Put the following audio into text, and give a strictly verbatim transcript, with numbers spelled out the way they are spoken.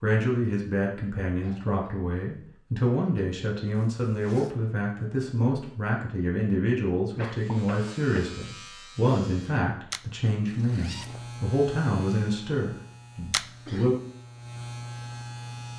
Gradually his bad companions dropped away, until one day Chatillon suddenly awoke to the fact that this most rackety of individuals was taking life seriously, was, in fact, a changed man. The whole town was in a stir. Look